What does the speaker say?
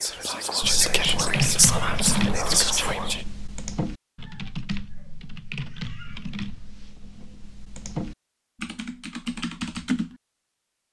(no speech)